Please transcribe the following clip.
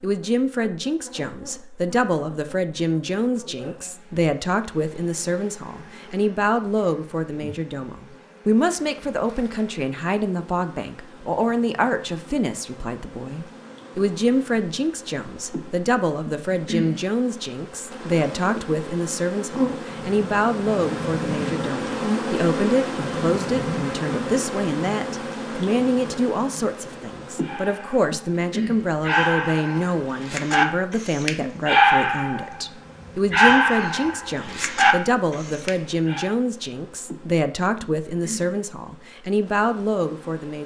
It was Jim Fred Jinks Jones, the double of the Fred Jim Jones Jinks they had talked with in the servants' hall, and he bowed low before the major domo. "We must make for the open country and hide in the fog bank, or in the arch of Finis," replied the boy. It was Jim Fred Jinks Jones, the double of the Fred Jim Jones Jinks they had talked with in the servants' hall, and he bowed low before the major domo. He opened it and closed it and turned it this way and that, commanding it to do all sorts of things. But of course the magic umbrella would obey no one but a member of the family that rightfully owned it. It was Jim Fred Jinks Jones, the double of the Fred Jim Jones Jinks they had talked with in the servants' hall, and he bowed low before the major